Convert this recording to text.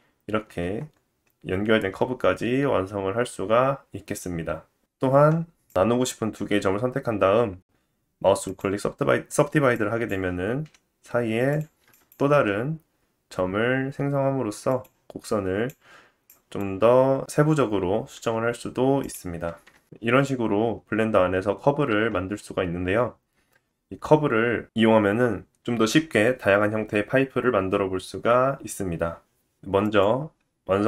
이렇게 연결된 커브까지 완성을 할 수가 있겠습니다. 또한 나누고 싶은 두 개의 점을 선택한 다음 마우스 우클릭 서브디바이드를 하게 되면은 사이에 또 다른 점을 생성함으로써 곡선을 좀 더 세부적으로 수정을 할 수도 있습니다. 이런 식으로 블렌더 안에서 커브를 만들 수가 있는데요. 이 커브를 이용하면은 좀 더 쉽게 다양한 형태의 파이프를 만들어 볼 수가 있습니다. 먼저